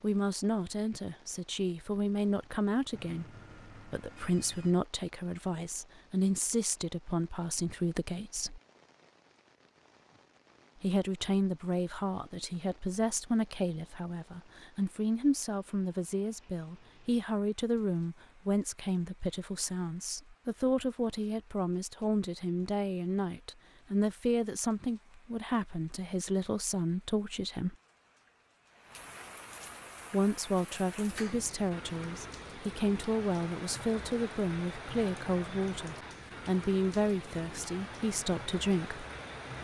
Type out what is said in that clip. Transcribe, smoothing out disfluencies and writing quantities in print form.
"We must not enter," said she, "for we may not come out again." But the prince would not take her advice, and insisted upon passing through the gates. He had retained the brave heart that he had possessed when a caliph, however, and freeing himself from the vizier's bill, he hurried to the room whence came the pitiful sounds. The thought of what he had promised haunted him day and night, and the fear that something would happen to his little son tortured him. Once, while travelling through his territories, he came to a well that was filled to the brim with clear cold water, and being very thirsty, he stopped to drink.